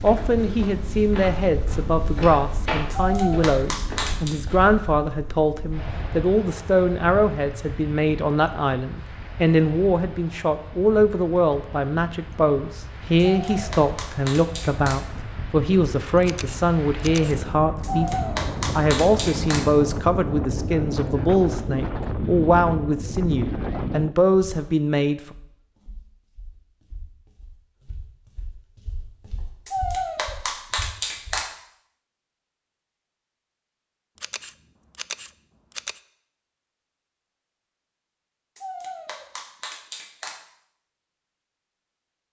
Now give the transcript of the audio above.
Often he had seen their heads above the grass and tiny willows, and his grandfather had told him that all the stone arrowheads had been made on that island, and in war had been shot all over the world by magic bows. Here he stopped and looked about, for he was afraid the sun would hear his heart beating. I have also seen bows covered with the skins of the bull snake, or wound with sinew, and bows have been made from